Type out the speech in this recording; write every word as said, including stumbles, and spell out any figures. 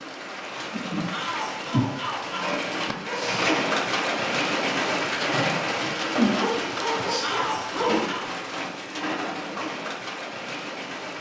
(no speech)